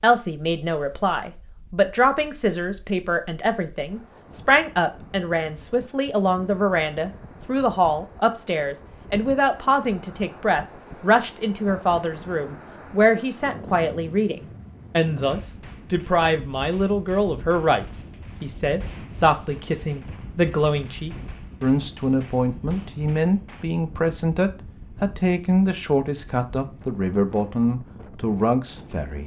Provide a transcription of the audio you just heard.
Elsie made no reply, but dropping scissors, paper, and everything, sprang up and ran swiftly along the veranda, through the hall, upstairs, and without pausing to take breath, rushed into her father's room, where he sat quietly reading. "And thus deprive my little girl of her rights," he said, softly kissing the glowing cheek. "Reference to an appointment he meant being present at, had taken the shortest cut up the river bottom to Rugg's Ferry.